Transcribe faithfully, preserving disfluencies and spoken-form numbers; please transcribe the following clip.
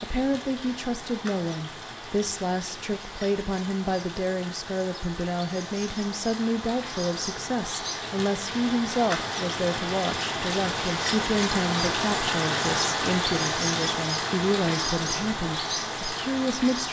Apparently he trusted no one. This last trick played upon him by the daring Scarlet Pimpernel had made him suddenly doubtful of success, unless he himself was there to watch, direct, and superintend the capture of this impudent Englishman. He realized what had happened. A curious mixture